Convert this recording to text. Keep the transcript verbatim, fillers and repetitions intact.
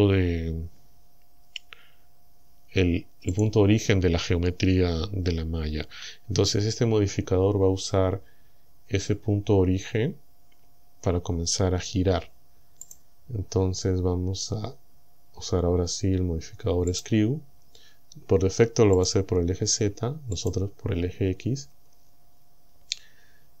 de el, el punto de origen de la geometría de la malla. Entonces este modificador va a usar ese punto de origen para comenzar a girar. Entonces vamos a usar ahora sí el modificador screw. Por defecto lo va a hacer por el eje Z, nosotros por el eje X.